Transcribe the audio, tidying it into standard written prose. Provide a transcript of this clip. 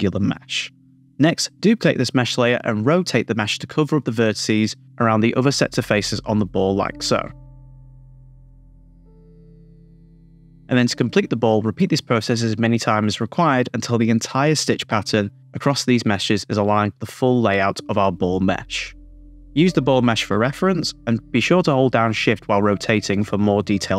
circular mesh. Next, duplicate this mesh layer and rotate the mesh to cover up the vertices around the other sets of faces on the ball like so. And then to complete the ball, repeat this process as many times as required until the entire stitch pattern across these meshes is aligned with the full layout of our ball mesh. Use the ball mesh for reference, and be sure to hold down Shift while rotating for more detailed